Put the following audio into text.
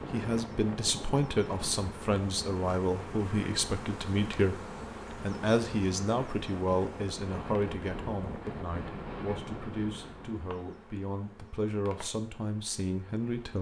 He has been disappointed of some friend's arrival who he expected to meet here, and as he is now pretty well, is in a hurry to get home. Good night was to produce to her beyond the pleasure of sometimes seeing Henry Till